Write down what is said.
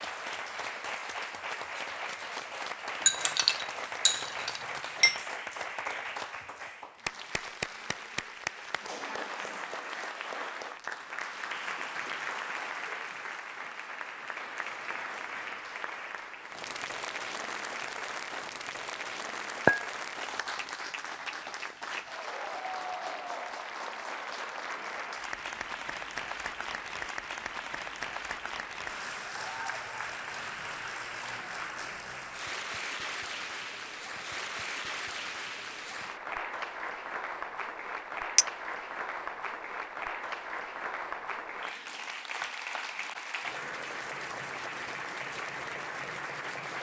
(no speech)